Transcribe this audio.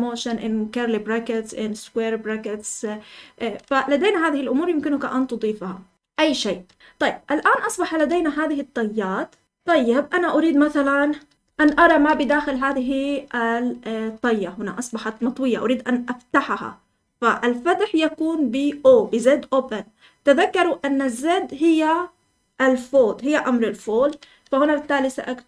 motion in curly brackets in square brackets. فلدينا هذه الأمور يمكنك أن تضيفها أي شيء. طيب الآن أصبح لدينا هذه الطيات. طيب أنا أريد مثلا أن أرى ما بداخل هذه الطية. هنا أصبحت مطوية، أريد أن أفتحها، فالفتح يكون بزد open. تذكروا أن الزد هي الفولد، هي أمر الفولد، فهنا بالتالي